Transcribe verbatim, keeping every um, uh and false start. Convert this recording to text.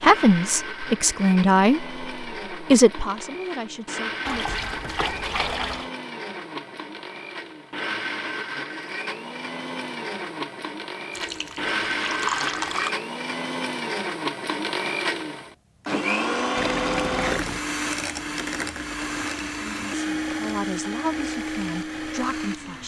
"Heavens!" exclaimed I. "Is it possible that I should say..." Pull out as loud as you can, Drakenflesh.